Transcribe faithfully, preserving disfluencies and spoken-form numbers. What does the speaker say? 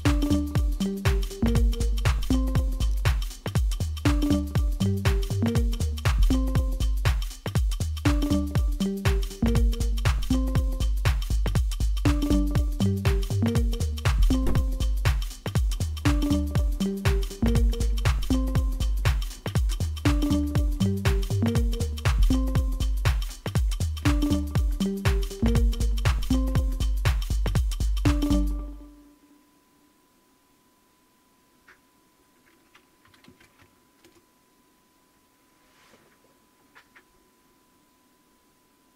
(no speech)